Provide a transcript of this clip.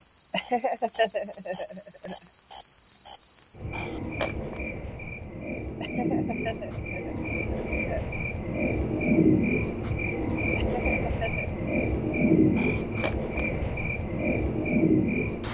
(no speech)